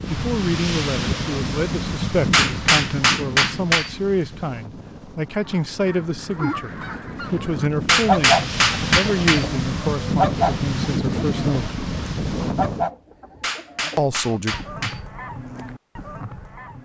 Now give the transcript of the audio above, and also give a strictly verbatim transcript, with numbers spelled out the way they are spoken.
Before reading the letter, she was led to suspect that its contents were of a somewhat serious kind by catching sight of the signature, which was in her full name, never used in her correspondence with him since her first note. All soldier.